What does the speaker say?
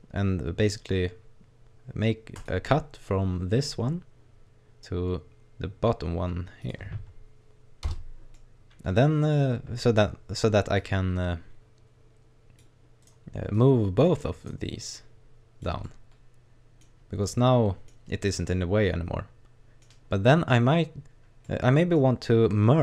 and basically make a cut from this one to the bottom one here, and then so that I can move both of these down, because now it isn't in the way anymore. But then I maybe want to merge